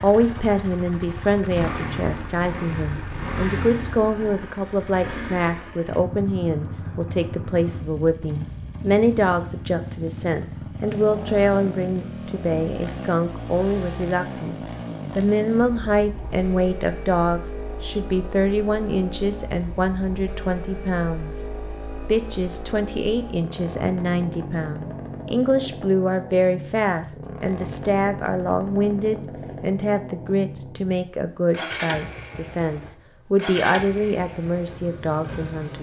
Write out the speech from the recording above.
Always pet him and be friendly after chastising him, and a good scolding with a couple of light smacks with open hand will take the place of a whipping. Many dogs object to the scent, and will trail and bring to bay a skunk only with reluctance. The minimum height and weight of dogs should be 31 inches and 120 pounds. Bitches 28 inches and 90 pounds. English Blue are very fast, and the stag are long-winded and have the grit to make a good fight. Defense would be utterly at the mercy of dogs and hunters.